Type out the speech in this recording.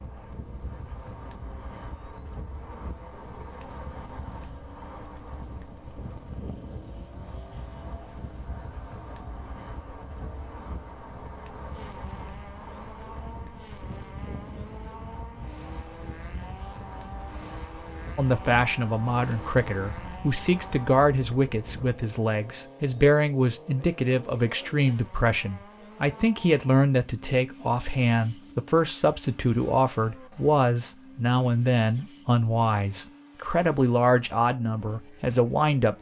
On the fashion of a modern cricketer who seeks to guard his wickets with his legs, his bearing was indicative of extreme depression. I think he had learned that to take offhand the first substitute who offered was, now and then, unwise. Incredibly large odd number has a wind-up